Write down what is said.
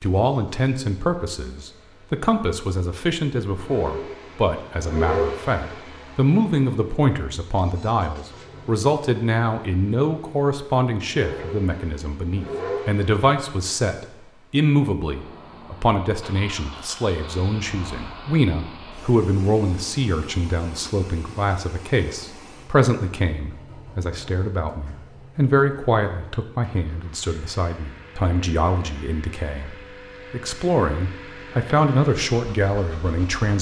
To all intents and purposes, the compass was as efficient as before, but, as a matter of fact, the moving of the pointers upon the dials resulted now in no corresponding shift of the mechanism beneath, and the device was set, immovably, upon a destination of the slave's own choosing. Weena, who had been rolling a sea urchin down the sloping glass of a case, presently came, as I stared about me, and very quietly took my hand and stood beside me. Time geology in decay. Exploring, I found another short gallery running